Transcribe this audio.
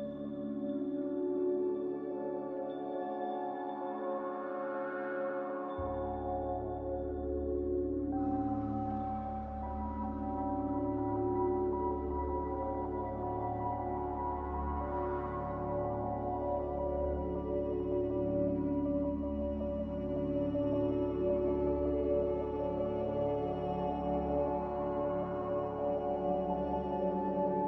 (no speech)